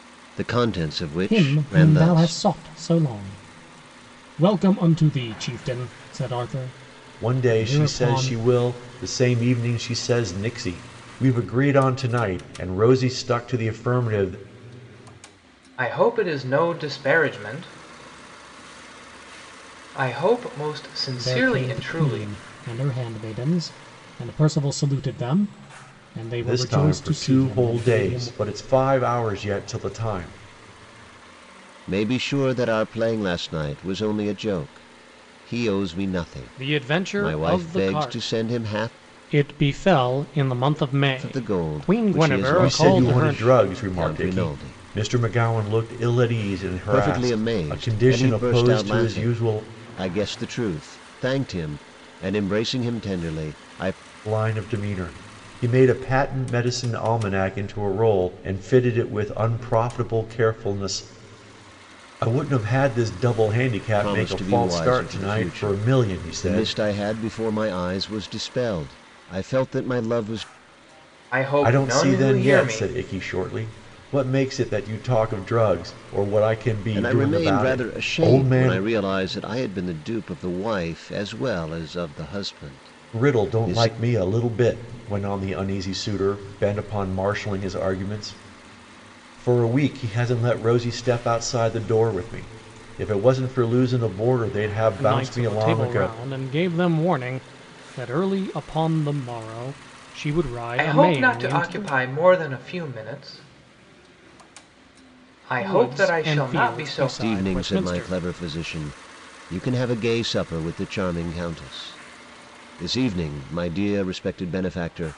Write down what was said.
the contents of which ran whom thus. Thou hast sought so long. Welcome unto thee, chieftain, said Arthur. One day she says she will, the same evening she says nixie. We've agreed on tonight, and Rosie stuck to the affirmative. I hope it is no disparagement. I hope most sincerely and truly. And her handmaidens, and Percival saluted them, and they were rejoiced to see him. This time for 2 whole days, but it's 5 hours yet till the time. May be sure that our playing last night was only a joke. He owes me nothing. The adventure My wife of the begs cart. To send him half. It befell in the month of May. Of the gold, Queen Guinevere called you wanted drugs, remarked Dicky. Mr. McGowan looked ill at ease and harassed, perfectly amazed, a condition opposed to his usual. I guessed the truth, thanked him, and embracing him tenderly, line of demeanor. He made a patent medicine almanac into a roll and fitted it with unprofitable carefulness. I wouldn't have had this double handicap make a false start tonight for $1 million, he said. The mist I had before my eyes was dispelled. I felt that my love was... I don't see them yet, said Icky shortly. What makes it that you talk of drugs, or what I can be doing about it? And I remained rather ashamed when I realized that I had been the dupe of the wife as well as of the husband. Riddle don't like me a little bit, went on the uneasy suitor, bent upon marshalling his arguments. For a week he hasn't let Rosie step outside the door with me. If it wasn't for losing the border, they'd have bounced me along like a... and gave them warning that early upon the morrow she would ride a maid. I hope not to occupy more than a few minutes. I hope that I shall not be so... This evening, said my clever physician, you can have a gay supper with the charming countess. This evening, my dear respected benefactor,